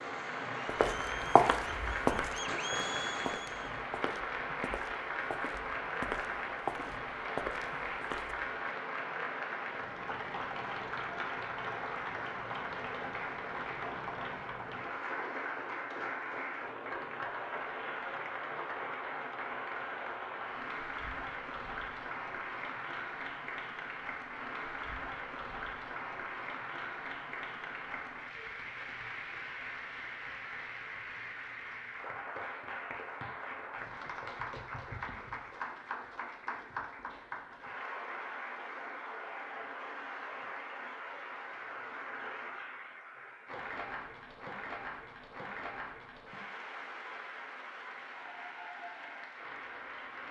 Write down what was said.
(no speech)